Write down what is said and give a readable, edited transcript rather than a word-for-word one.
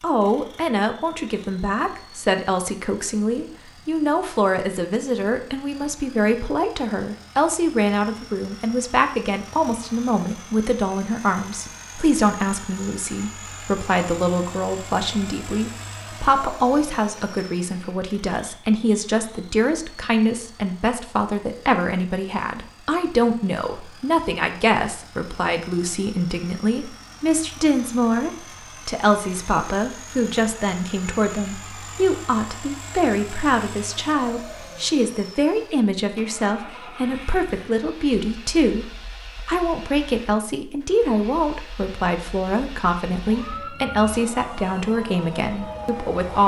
"Oh, Enna, won't you give them back?" said Elsie coaxingly. "You know Flora is a visitor, and we must be very polite to her." Elsie ran out of the room and was back again almost in a moment with the doll in her arms. "Please don't ask me, Lucy," replied the little girl, blushing deeply. "Papa always has a good reason for what he does, and he is just the dearest, kindest, and best father that ever anybody had." "I don't know. Nothing, I guess," replied Lucy indignantly. "Mr. Dinsmore," to Elsie's papa, who just then came toward them, "you ought to be very proud of this child. She is the very image of yourself, and a perfect little beauty, too." "I won't break it, Elsie, indeed I won't," replied Flora confidently, and Elsie sat down to her game again. But with all